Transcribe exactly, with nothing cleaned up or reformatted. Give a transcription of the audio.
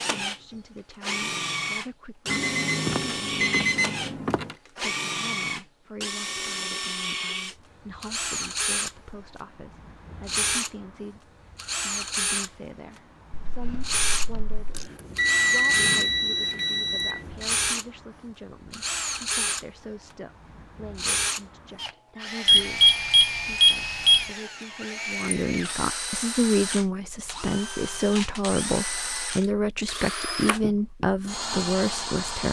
He marched into the town rather quickly. Take the home, for he walked by the Green Alley and halted instead at the post office, as if he fancied he had something to say there. Some wondered what might be the disease of that pale, peevish-looking gentleman who sat there so still, languid and dejected. That was you, he said, awaking from his wandering thought. This is the reason why suspense is so intolerable, and the retrospect even of the worst was terrible.